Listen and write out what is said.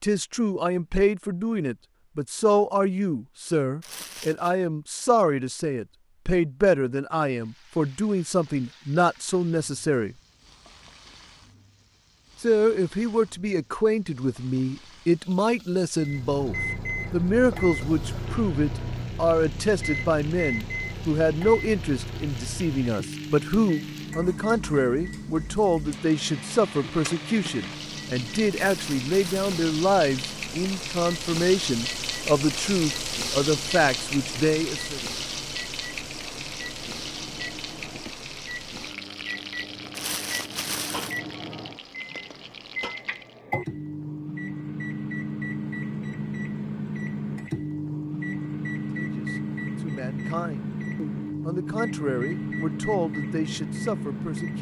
'Tis true I am paid for doing it, but so are you, sir, and I am sorry to say it, paid better than I am for doing something not so necessary. Sir, if he were to be acquainted with me, it might lessen both. The miracles which prove it are attested by men who had no interest in deceiving us, but who, on the contrary, were told that they should suffer persecution, and did actually lay down their lives in confirmation of the truth of the facts which they asserted. To mankind, who, on the contrary, were told that they should suffer persecution.